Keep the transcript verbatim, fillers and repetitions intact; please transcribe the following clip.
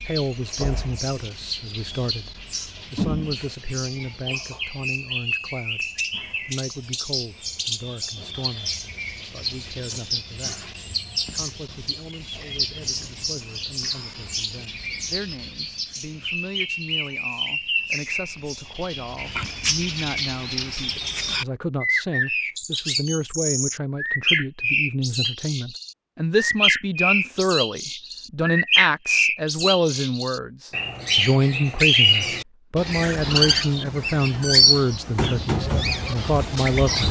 Hail was dancing about us as we started. The sun was disappearing in a bank of tawny orange cloud. The night would be cold and dark and stormy, but we cared nothing for that. Conflict with the elements always added to the pleasure of any undertaking then. Their names, being familiar to nearly all, and accessible to quite all, need not now be repeated. As I could not sing, this was the nearest way in which I might contribute to the evening's entertainment. And this must be done thoroughly, done in acts as well as in words. I joined in praising her, but my admiration ever found more words than turkeys, and I thought my love for her